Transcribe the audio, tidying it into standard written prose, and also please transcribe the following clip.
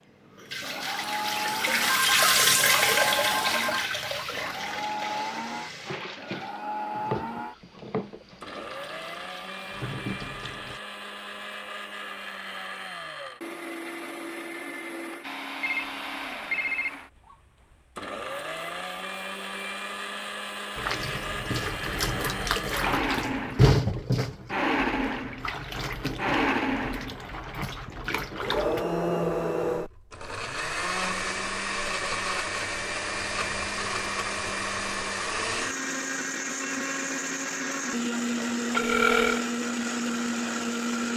(no speech)